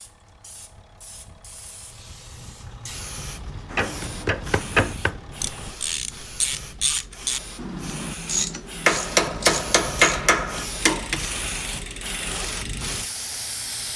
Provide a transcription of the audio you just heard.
(no speech)